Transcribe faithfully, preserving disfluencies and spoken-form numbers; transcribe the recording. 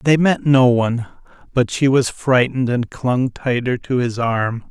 They met no one, but she was frightened and clung tighter to his arm.